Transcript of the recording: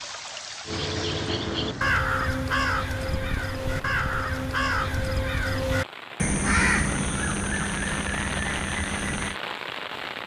(no speech)